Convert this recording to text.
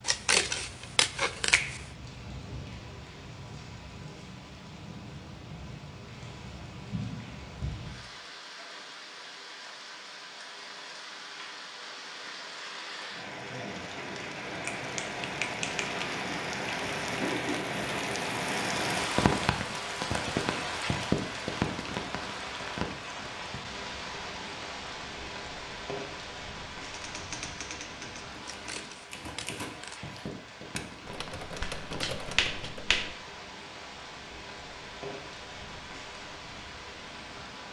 (no speech)